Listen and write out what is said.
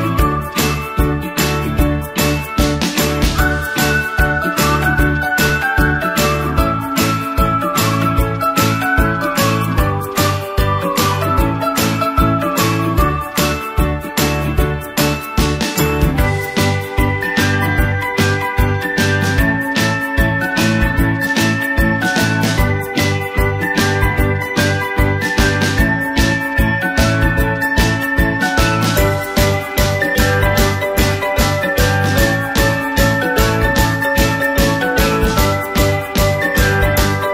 (no speech)